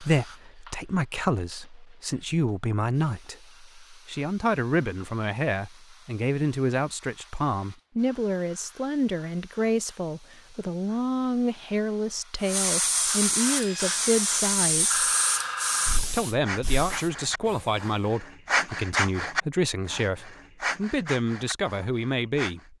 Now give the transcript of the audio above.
There, take my colours, since you will be my knight. She untied a ribbon from her hair and gave it into his outstretched palm. Nibbler is slender and graceful, with a long, hairless tail and ears of good size. Tell them that the archer is disqualified, my lord, he continued, addressing the sheriff, and bid them discover who he may be.